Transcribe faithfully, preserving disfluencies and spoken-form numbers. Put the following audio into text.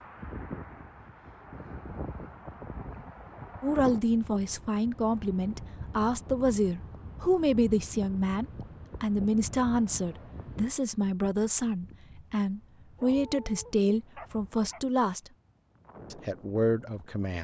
Nur al-Din, for his fine compliment, asked the Wazir, "Who may be this young man?" And the minister answered, "This is my brother's son," and related his tale from first to last. At word of command.